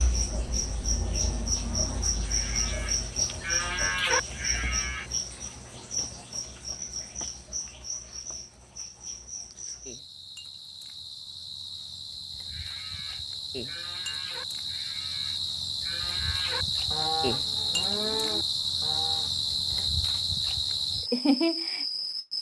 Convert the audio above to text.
(no speech)